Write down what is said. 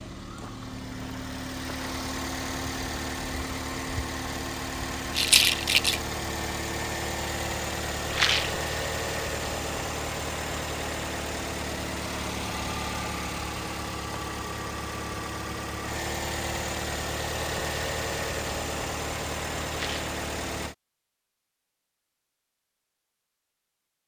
(no speech)